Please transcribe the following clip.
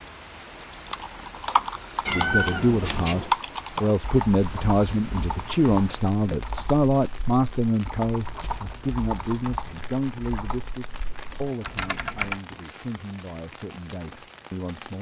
We'd better do it apart, or else put an advertisement into the Turon Star that Starlight, Marsden and Co. are giving up business and going to leave the district. All accounts are to be sinking by a certain date. Anyone small?